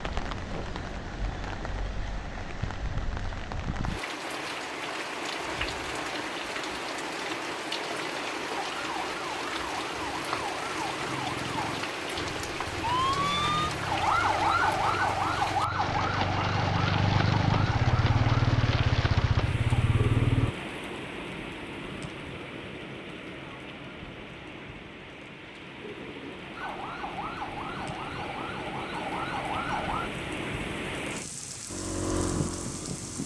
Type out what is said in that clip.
(no speech)